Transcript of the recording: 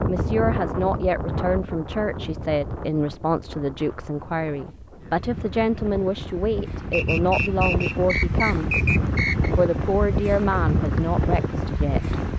"Monsieur has not yet returned from church," she said, in response to the Duke's inquiry; "but if the gentlemen wish to wait, it will not be long before he comes, for the poor dear man has not breakfasted yet."